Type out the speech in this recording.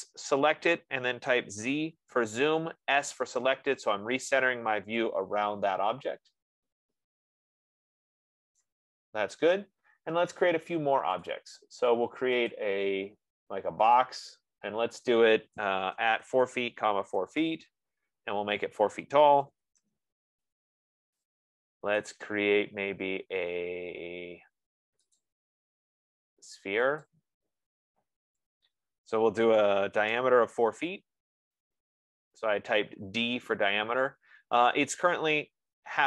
select it, and then type Z for zoom, S for selected. So I'm recentering my view around that object. That's good. And let's create a few more objects. So we'll create like a box, and let's do it at 4 feet, 4 feet, and we'll make it 4 feet tall. Let's create maybe a sphere. So we'll do a diameter of 4 feet. So I typed D for diameter. It's currently